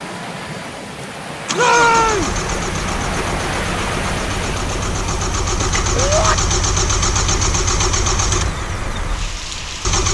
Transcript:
(no speech)